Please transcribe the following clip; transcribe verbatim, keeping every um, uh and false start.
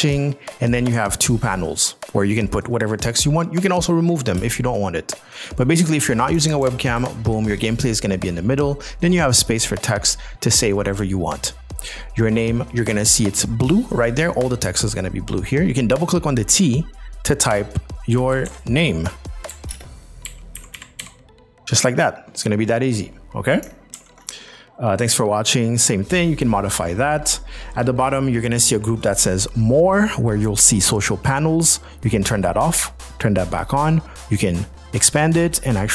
and then you have two panels where you can put whatever text you want. You can also remove them if you don't want it. But basically, if you're not using a webcam, boom, your gameplay is going to be in the middle. Then you have space for text to say whatever you want. Your name, you're going to see it's blue right there. All the text is going to be blue here. You can double click on the T to type your name. Just like that. It's going to be that easy. Okay. Uh, thanks for watching. Same thing. You can modify that. At the bottom, you're going to see a group that says more, where you'll see social panels. You can turn that off, turn that back on. You can expand it and actually